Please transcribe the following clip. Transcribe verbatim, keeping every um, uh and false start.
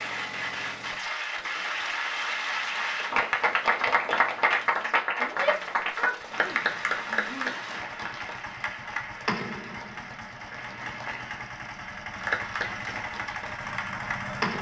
(no speech)